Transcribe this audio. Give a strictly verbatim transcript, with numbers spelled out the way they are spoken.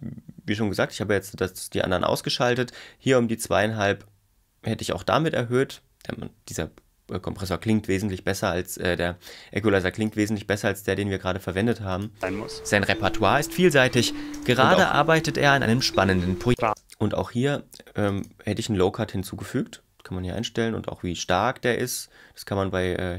wie schon gesagt, ich habe jetzt das, die anderen ausgeschaltet. Hier um die zweieinhalb hätte ich auch damit erhöht. Dieser Kompressor klingt wesentlich besser als, äh, der Equalizer klingt wesentlich besser als der, den wir gerade verwendet haben. Sein muss. Sein Repertoire ist vielseitig. Gerade arbeitet er an einem spannenden Projekt. Und auch hier ähm, hätte ich einen Low-Cut hinzugefügt. Kann man hier einstellen und auch wie stark der ist. Das kann man bei äh,